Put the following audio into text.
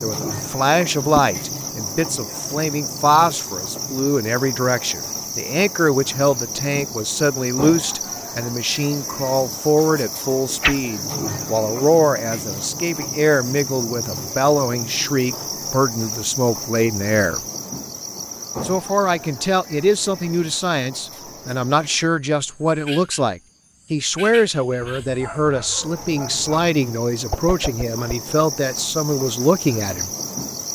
There was a flash of light, and bits of flaming phosphorus flew in every direction. The anchor which held the tank was suddenly loosed, and the machine crawled forward at full speed, while a roar as of escaping air mingled with a bellowing shriek burdened the smoke-laden air. So far I can tell it is something new to science, and I'm not sure just what it looks like. He swears, however, that he heard a slipping, sliding noise approaching him, and he felt that someone was looking at him.